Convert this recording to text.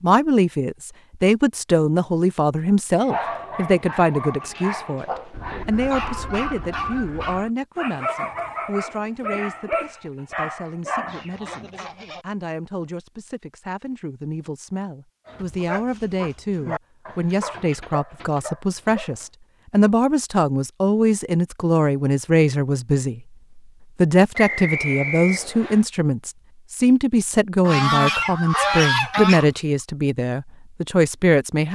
My belief is they would stone the Holy Father himself if they could find a good excuse for it. And they are persuaded that you are a necromancer who is trying to raise the pestilence by selling secret medicines. And I am told your specifics have in truth an evil smell. It was the hour of the day, too, when yesterday's crop of gossip was freshest, and the barber's tongue was always in its glory when his razor was busy. The deft activity of those two instruments seemed to be set going by a common spring. The Medici is to be there. The choice spirits may